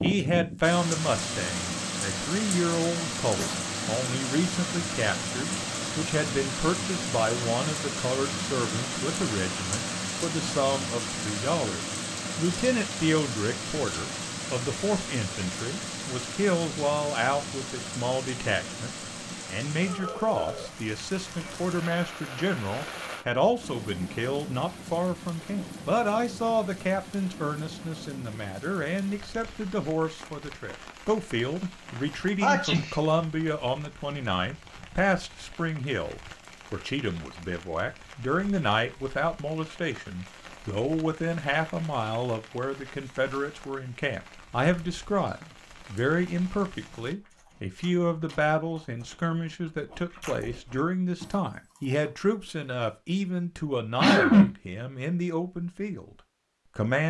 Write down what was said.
He had found the Mustang, a 3-year-old colt, only recently captured, which had been purchased by one of the colored servants with the regiment for the sum of $3. Lieutenant Theodric Porter of the 4th Infantry was killed while out with a small detachment, and Major Cross, the Assistant Quartermaster General, had also been killed not far from camp. But I saw the captain's earnestness in the matter and accepted the horse for the trip. Schofield, retreating from Columbia on the 29th, passed Spring Hill, where Cheatham was bivouacked, during the night without molestation, though within half a mile of where the Confederates were encamped. I have described, very imperfectly, a few of the battles and skirmishes that took place during this time. He had troops enough even to annihilate him in the open field. Command